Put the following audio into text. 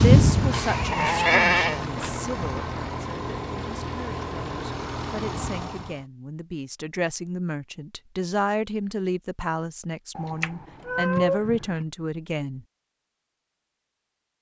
This was such an astonishing and civil answer that Beauty's courage rose, but it sank again when the Beast, addressing the merchant, desired him to leave the palace next morning and never return to it again.